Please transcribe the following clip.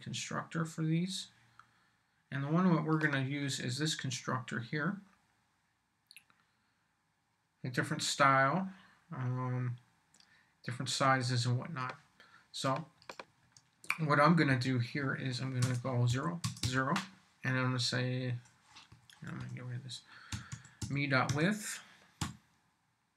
constructor for these. And the one that we're going to use is this constructor here. A different style, different sizes and whatnot. So what I'm going to do here is I'm going to go 0, 0, and I'm going to say, I'm going to get rid of this, me.width